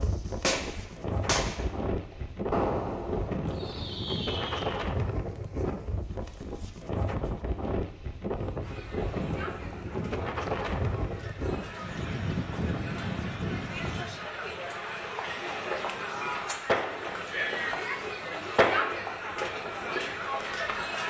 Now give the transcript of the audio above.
(no speech)